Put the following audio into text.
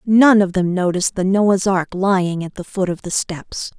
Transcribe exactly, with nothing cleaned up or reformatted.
None of them noticed the Noah's Ark lying at the foot of the steps.